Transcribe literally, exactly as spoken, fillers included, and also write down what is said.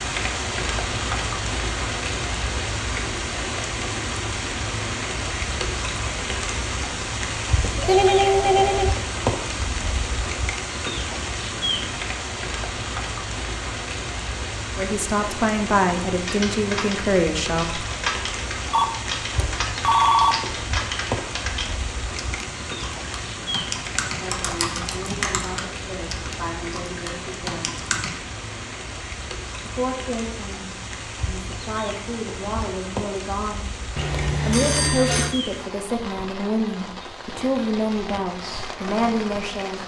Where he stopped by and by had a dingy-looking courier shop. Before King came, and the supply of food and water was nearly gone. Amir proposed to keep it for the sick man in the windmill. The two of the men rebelled, demanding their share.